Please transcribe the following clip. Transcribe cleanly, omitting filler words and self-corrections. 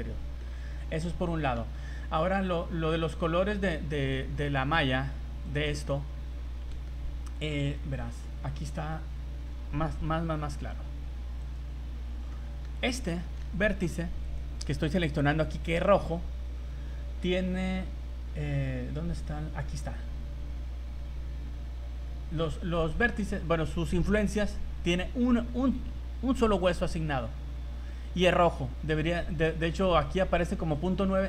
exterior. Eso es por un lado. Ahora lo de los colores de la malla de esto, verás, aquí está más claro. Este vértice que estoy seleccionando aquí, que es rojo, tiene ¿dónde están? Aquí está. Los vértices, bueno, sus influencias, tiene un solo hueso asignado y es rojo. De hecho aquí aparece como .9